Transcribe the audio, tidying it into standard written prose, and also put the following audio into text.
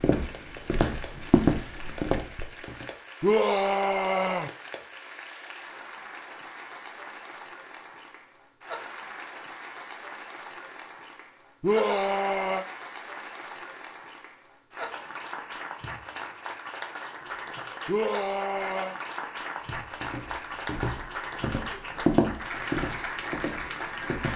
(no speech)